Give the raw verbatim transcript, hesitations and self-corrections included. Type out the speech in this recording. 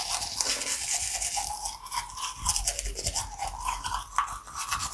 (no speech)